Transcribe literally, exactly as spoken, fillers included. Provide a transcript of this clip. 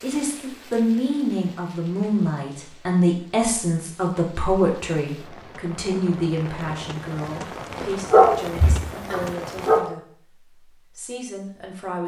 It is the meaning of the moonlight and the essence of the poetry, continued the impassioned girl, pacing Joyce and Ella together. Susan and Frau